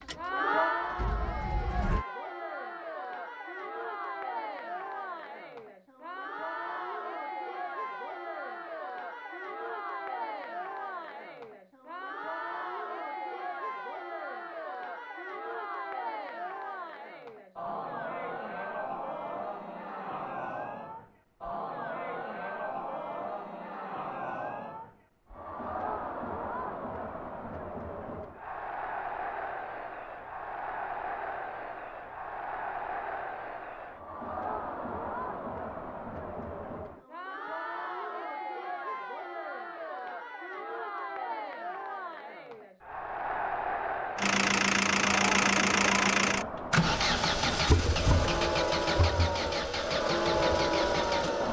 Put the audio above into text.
(no speech)